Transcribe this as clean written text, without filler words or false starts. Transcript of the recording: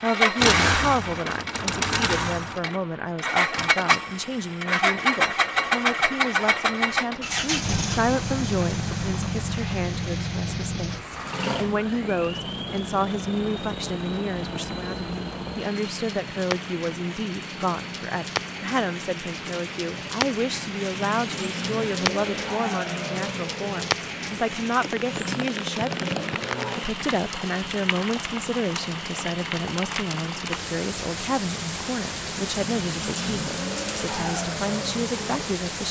However, he was more powerful than I, and succeeded when for a moment I was off my guard in changing me into an eagle, till my queen was left in an enchanted sleep. Silent from joy, the prince kissed her hand to express his thanks, and when he rose and saw his new reflection in the mirrors which surrounded him, he understood that Curlicue was indeed gone forever. "Madam," said Prince Curlicue, "I wish to be allowed to restore your beloved Florimond in his natural form, since I cannot forget the tears you shed for him." He picked it up, and after a moment's consideration decided that it must belong to the curious old cabinet in the corner, which had no visible keyhole. Surprised to find that she was exactly like the